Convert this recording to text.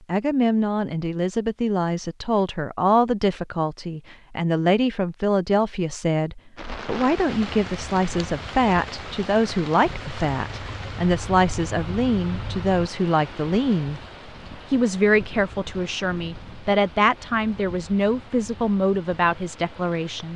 Agamemnon and Elizabeth Eliza told her all the difficulty, and the lady from Philadelphia said, "But why don't you give the slices of fat to those who like the fat, and the slices of lean to those who like the lean?" He was very careful to assure me that at that time there was no physical motive about his declaration.